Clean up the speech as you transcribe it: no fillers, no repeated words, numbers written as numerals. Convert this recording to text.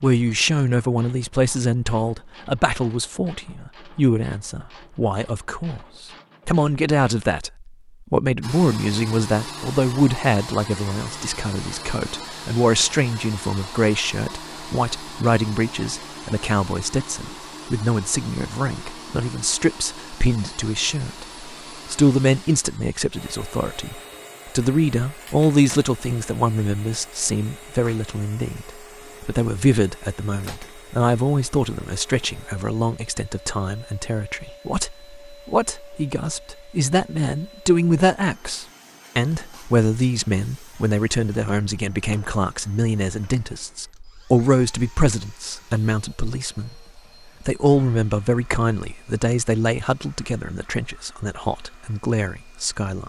Were you shown over one of these places and told a battle was fought here, you would answer, why, of course. Come on, get out of that. What made it more amusing was that, although Wood had, like everyone else, discarded his coat and wore a strange uniform of grey shirt, white riding breeches, and a cowboy Stetson, with no insignia of rank, not even strips pinned to his shirt. Still, the men instantly accepted his authority. To the reader, all these little things that one remembers seem very little indeed, but they were vivid at the moment, and I have always thought of them as stretching over a long extent of time and territory. What, he gasped, is that man doing with that axe? And whether these men, when they returned to their homes again, became clerks and millionaires and dentists, or rose to be presidents and mounted policemen, they all remember very kindly the days they lay huddled together in the trenches on that hot and glaring skyline.